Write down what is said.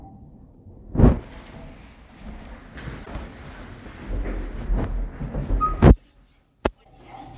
(no speech)